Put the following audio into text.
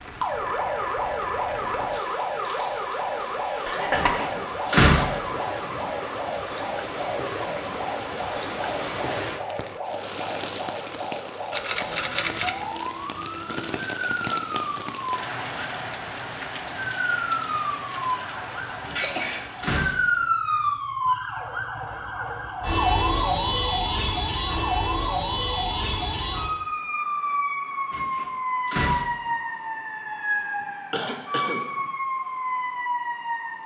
(no speech)